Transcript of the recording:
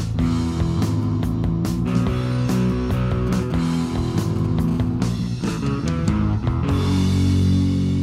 (no speech)